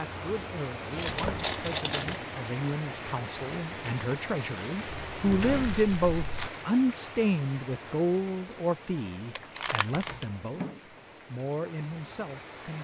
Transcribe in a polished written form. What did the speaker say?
Blackwood once President of England's Council and her Treasury, who lived in both unstained with gold or fee, and left them both more in himself